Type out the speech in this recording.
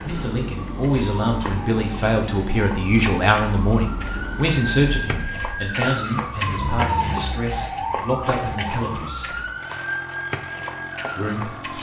Mr. Lincoln, always alarmed when Billy failed to appear at the usual hour in the morning, went in search of him and found him and his partners in distress, locked up in the calaboose. Room